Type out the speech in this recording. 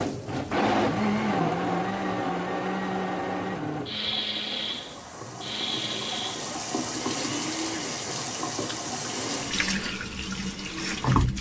(no speech)